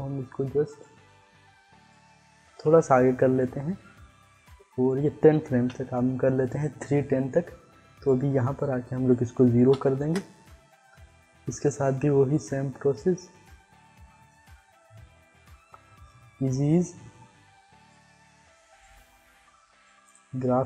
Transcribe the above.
हम इसको जस्ट थोड़ा सा आगे कर लेते हैं और ये 10 फ्रेम तक हम कर लेते हैं 310 तक। तो अभी यहाँ पर आके हम लोग इसको 0 कर देंगे। इसके साथ भी वही सेम प्रोसेस, इजी ग्राफ